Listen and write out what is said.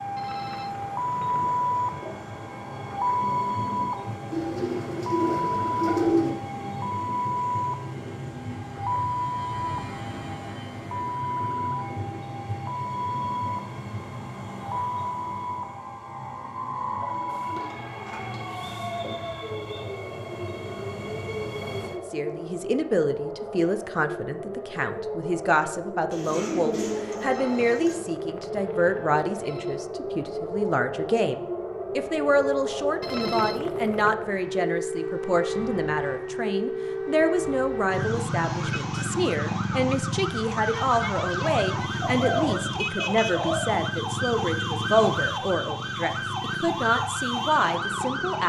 Sincerely, his inability to feel as confident that the Count, with his gossip about the lone wolf, had been merely seeking to divert Roddy's interest to putatively larger game. If they were a little short in the body and not very generously proportioned in the matter of train, there was no rival establishment to sneer, and Miss Chickie had it all her own way, and at least it could never be said that Slowbridge was vulgar or overdressed. It could not see why the simple